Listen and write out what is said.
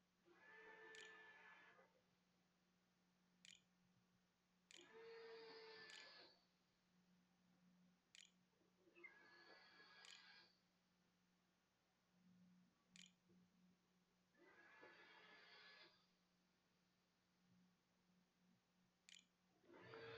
(no speech)